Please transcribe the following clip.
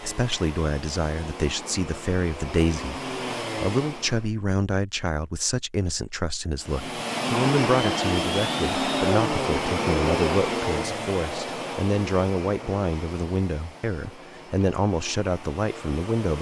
Especially do I desire that they should see the Fairy of the Daisy, a little chubby, round-eyed child with such innocent trust in his look. The woman brought it to me directly, but not before taking another look towards the forest, and then drawing a white blind over the window, and then almost shut out the light from the window